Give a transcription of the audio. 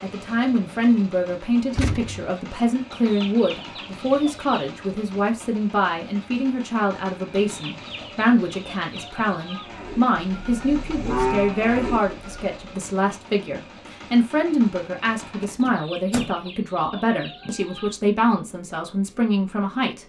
At the time when Frendenberger painted his picture of the peasant clearing wood before his cottage with his wife sitting by and feeding her child out of a basin, round which a cat is prowling, mine, his new pupil, stared very hard at the sketch of this last figure, and Frendenberger asked with a smile whether he thought he could draw a better, with which they balance themselves when springing from a height.